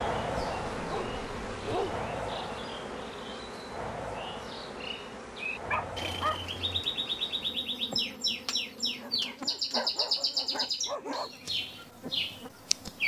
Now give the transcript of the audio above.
(no speech)